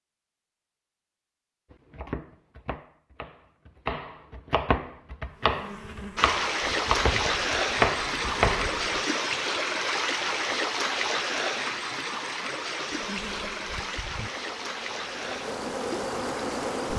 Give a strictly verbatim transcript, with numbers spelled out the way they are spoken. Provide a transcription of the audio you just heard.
(no speech)